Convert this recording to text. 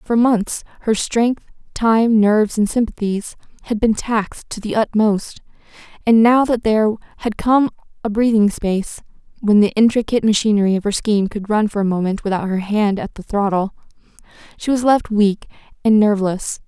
For months, her strength, time, nerves, and sympathies had been taxed to the utmost, and now that there had come a breathing space, when the intricate machinery of her scheme could run for a moment without her hand at the throttle, she was left weak and nerveless.